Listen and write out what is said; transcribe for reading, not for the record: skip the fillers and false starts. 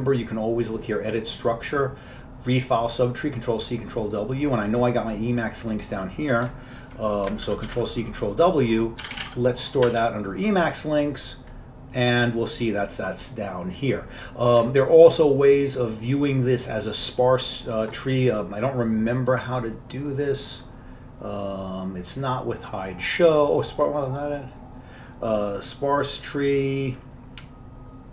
You can always look here, edit structure, read file subtree, Control-C, Control-W, and I know I got my Emacs links down here, so Control-C, Control-W. Let's store that under Emacs links, and we'll see that's down here. There are also ways of viewing this as a sparse tree. I don't remember how to do this. It's not with hide show. Oh, sparse tree.